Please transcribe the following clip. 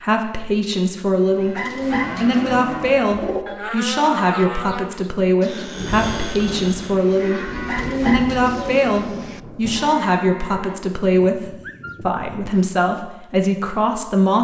Have patience for a little, and then without fail, you shall have your puppets to play with. Have patience for a little, and then without fail, you shall have your puppets to play with. 5. With himself, as he crossed the moss